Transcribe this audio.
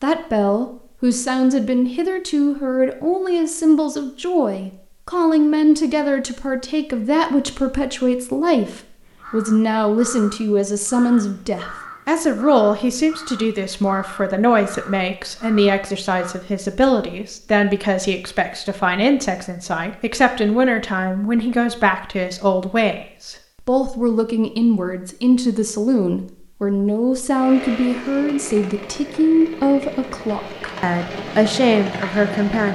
That bell, whose sounds had been hitherto heard only as symbols of joy, calling men together to partake of that which perpetuates life, was now listened to as a summons of death. As a rule, he seems to do this more for the noise it makes and the exercise of his abilities than because he expects to find insects inside, except in wintertime when he goes back to his old ways. Both were looking inwards into the saloon, where no sound could be heard save the ticking of a clock. Ashamed of her companion,